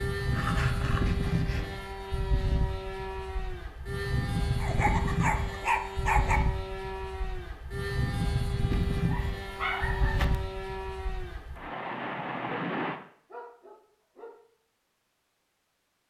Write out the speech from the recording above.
(no speech)